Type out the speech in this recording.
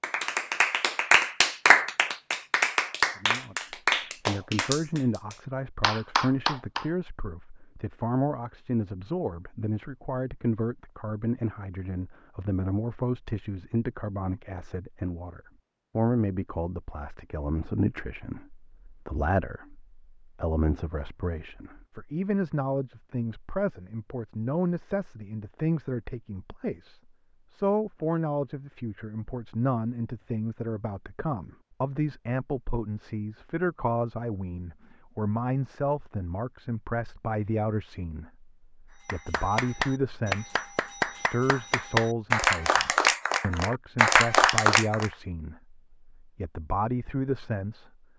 Their conversion into oxidized products furnishes the clearest proof that far more oxygen is absorbed than is required to convert the carbon and hydrogen of the metamorphosed tissues into carbonic acid and water. The former may be called the plastic elements of nutrition, the latter elements of respiration. For even as knowledge of things present imports no necessity into things that are taking place, so foreknowledge of the future imports none into things that are about to come. Of these ample potencies, fitter cause, I ween, were mind self than marks impressed by the outer scene. Yet the body through the sense stirs the soul's intelligence, than marks impressed by the outer scene. Yet the body through the sense